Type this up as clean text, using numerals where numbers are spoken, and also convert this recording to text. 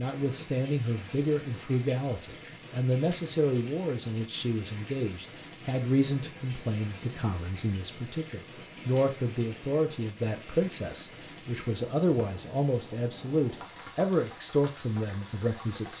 notwithstanding her vigor and frugality, and the necessary wars in which she was engaged, had reason to complain of the commons in this particular; nor could the authority of that princess, which was otherwise almost absolute, ever extort from them the requisite